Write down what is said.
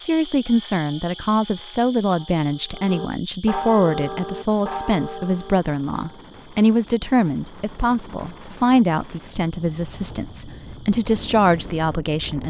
seriously concerned that a cause of so little advantage to anyone should be forwarded at the sole expense of his brother-in-law, and he was determined, if possible, to find out the extent of his assistance, and to discharge the obligation